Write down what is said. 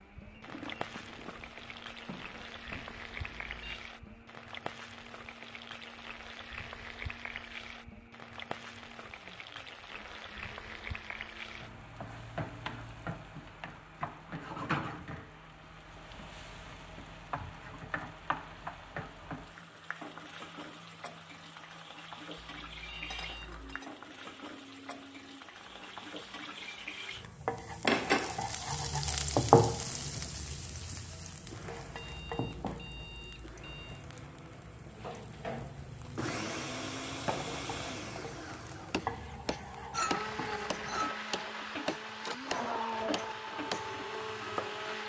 (no speech)